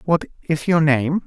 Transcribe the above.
What is your name?